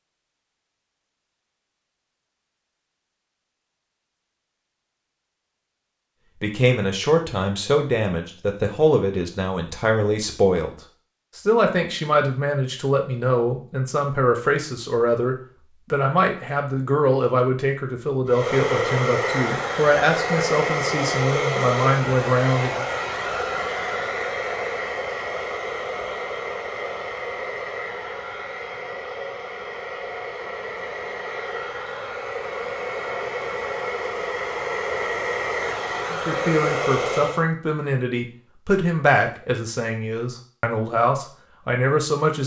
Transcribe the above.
Became in a short time so damaged that the whole of it is now entirely spoiled. Still, I think she might have managed to let me know, in some periphrasis or other, that I might have the girl if I would take her to Philadelphia or Timbuktu, for I asked myself unceasingly, my mind went round. The feeling for suffering femininity put him back, as the saying is, an old house. I never so much as